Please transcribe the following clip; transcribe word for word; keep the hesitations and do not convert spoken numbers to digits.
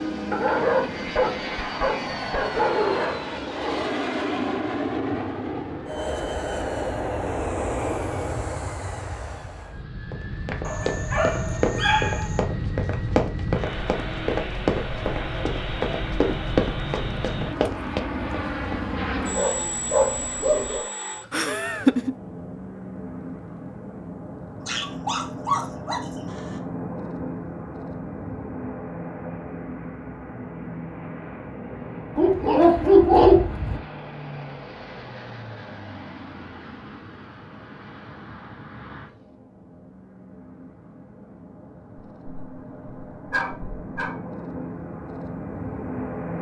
(no speech)